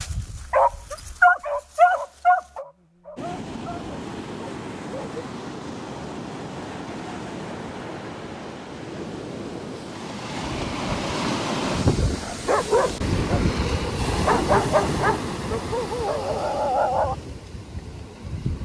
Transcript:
(no speech)